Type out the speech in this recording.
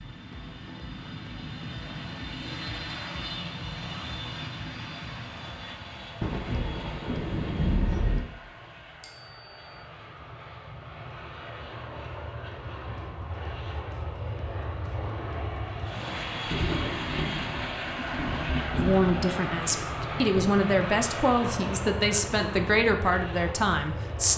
Warm, different aspect. It was one of their best qualities that they spent the greater part of their time